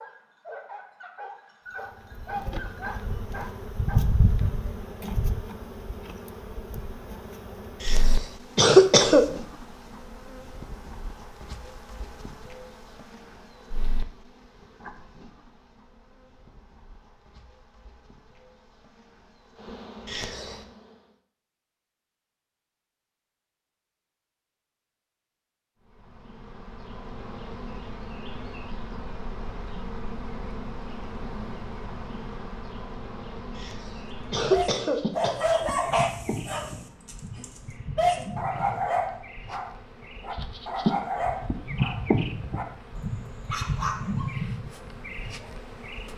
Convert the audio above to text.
(no speech)